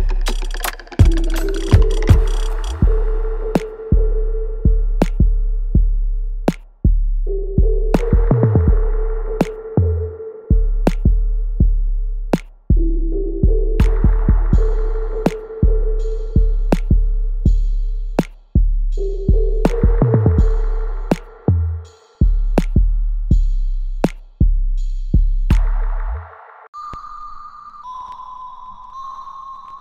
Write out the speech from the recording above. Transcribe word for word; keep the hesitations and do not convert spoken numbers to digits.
(no speech)